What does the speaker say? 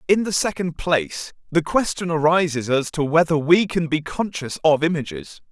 In the second place, the question arises as to whether we can be conscious of images.